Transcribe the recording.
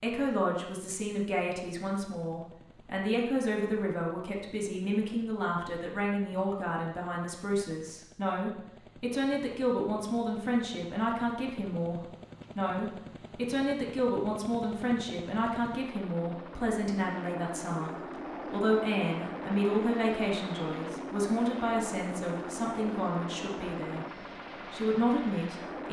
Echo Lodge was the scene of gaieties once more, and the echoes over the river were kept busy mimicking the laughter that rang in the old garden behind the spruces. No, it's only that Gilbert wants more than friendship, and I can't give him more. No, it's only that Gilbert wants more than friendship, and I can't give him more. Pleasant in Avonlea that summer, although Anne, amid all her vacation joys, was haunted by a sense of something gone which should be there. She would not admit,